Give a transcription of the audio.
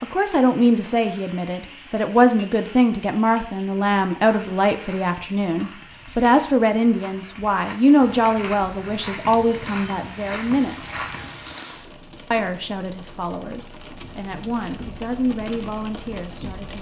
Of course, I don't mean to say, he admitted, that it wasn't a good thing to get Martha and the lamb out of the light for the afternoon. But as for Red Indians, why, you know jolly well the wishes always come that very minute. Fire, shouted his followers, and at once a dozen ready volunteers started to